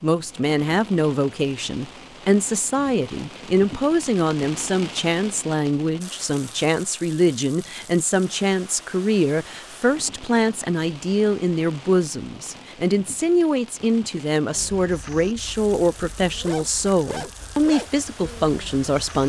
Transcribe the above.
Most men have no vocation, and society, in imposing on them some chance language, some chance religion, and some chance career, first plants an ideal in their bosoms and insinuates into them a sort of racial or professional soul. Only physical functions are spontaneous.